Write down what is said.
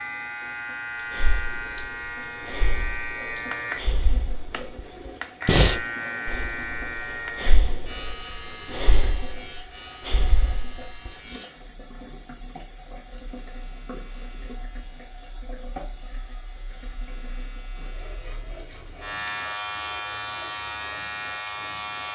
(no speech)